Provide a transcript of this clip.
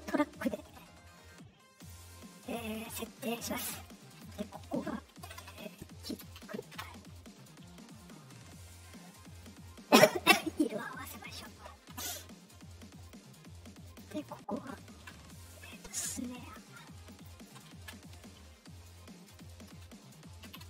トラックで、設定します。で、ここが、キック。色を合わせましょう。で、ここが、スネア。